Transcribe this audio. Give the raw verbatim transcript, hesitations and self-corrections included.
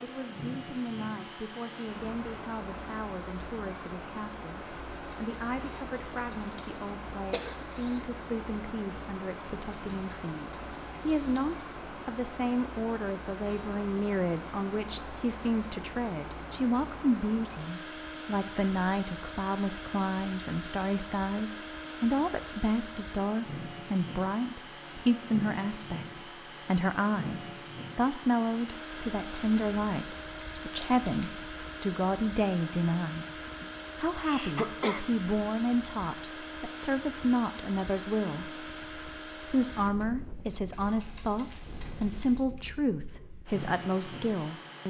It was deep in the night before he again beheld the towers and turrets of his castle, and the ivy-covered fragment of the old place seemed to sleep in peace under its protecting influence. He is not of the same order as the labouring myriads on which he seems to tread. She walks in beauty, like the night of cloudless climes and starry skies, and all that's best of dark and bright beats in her aspect, and her eyes, thus mellowed to that tender light which heaven to gaudy day denies. How happy is he born and taught that serveth not another's will, whose armour is his honest thought, and simple truth his utmost skill.